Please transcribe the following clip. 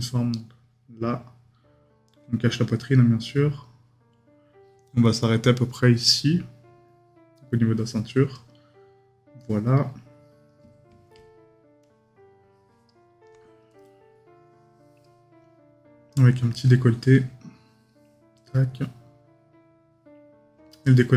descendre là. On cache la poitrine, bien sûr. On va s'arrêter à peu près ici, au niveau de la ceinture. Voilà. Avec un petit décolleté. Tac. Et le décolleté